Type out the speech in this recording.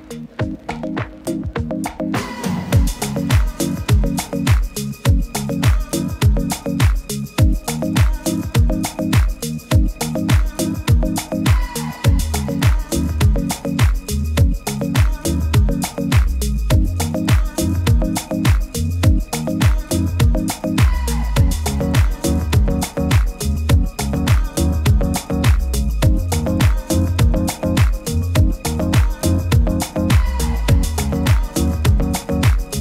(no speech)